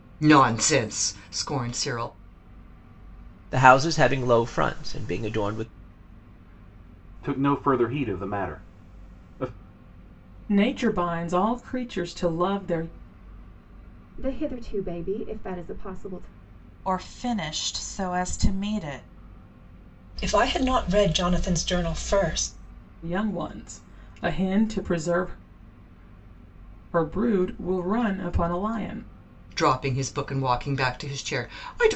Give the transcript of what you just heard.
"Nonsense!" scorned Cyril. The houses, having low fronts, and being adorned with... took no further heed of the matter. Nature binds all creatures to love their... the hitherto baby, if that is a possible... or finished so as to meet it. If I had not read Jonathan's journal first... young ones, a hen to preserve her brood will run upon a lion. Dropping his book and walking back to his chair.